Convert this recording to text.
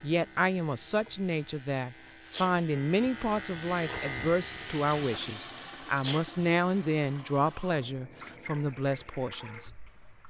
Yet I am of such nature that, find in many parts of life adverse to our wishes, I must now and then draw pleasure from the blessed portions.